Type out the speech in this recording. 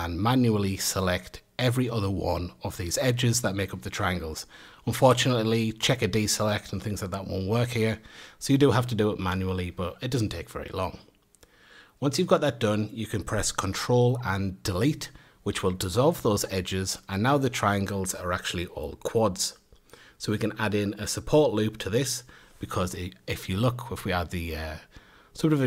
and manually select every other one of these edges that make up the triangles. Unfortunately, checker deselect and things like that won't work here, so you do have to do it manually, but it doesn't take very long. Once you've got that done, you can press Ctrl and Delete, which will dissolve those edges, and now the triangles are actually all quads. So we can add in a support loop to this, because if we add the subdivision